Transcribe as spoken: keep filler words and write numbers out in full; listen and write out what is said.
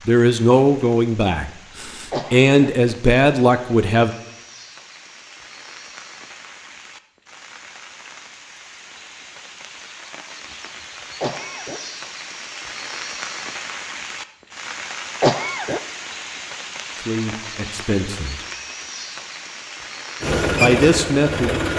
There is no going back. And as bad luck would have expensive. By this method,